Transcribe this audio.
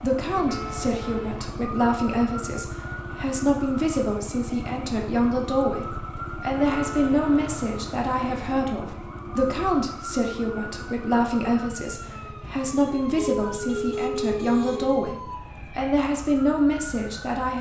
"The Count," said Hubert, with laughing emphasis, "has not been visible since he entered yonder doorway, and there has been no message that I have heard of." "The Count," said Hubert, with laughing emphasis, "has not been visible since he entered yonder doorway, and there has been no message that I